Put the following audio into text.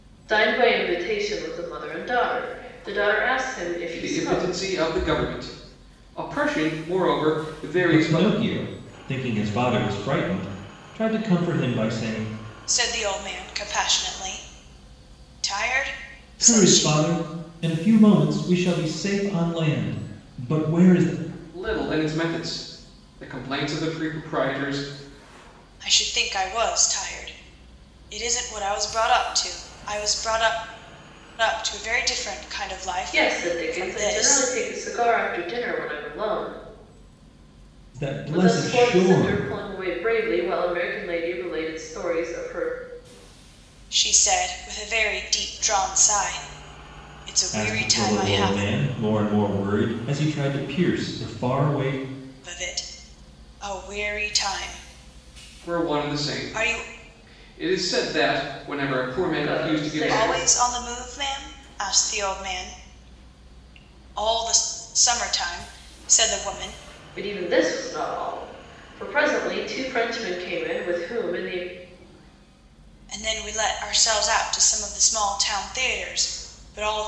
Signed by invitation of the mother and daughter. The daughter asks him if he's the impotency of the government. Oppression, moreover, varies. Pinocchio, thinking his father was frightened, tried to comfort him by saying, said the old man compassionately. Tired? Courage, father. In a few moments we shall be safe on land. But where is it? Little in its methods. The complaints of the free proprietors. I should think I was tired. It isn't what I was brought up to. I was brought up to a very different kind of life. Yes, said Dickens. I generally take a cigar after dinner when I'm alone. That blessed shore. Pulling away bravely while American Lady related stories of her. She said with a very deep drawn sigh. It's a weary time I have. Man, more and more worried as he tried to pierce the far away of it. A weary time. For one and the same. Are you? It is said that whenever a poor man refused to give always on the move, ma'am? Asked the old man. All the summertime, said the woman. But even this was not all. For presently 2 Frenchmen came in with whom in the... And then we let ourselves out to some of the small town theaters, but all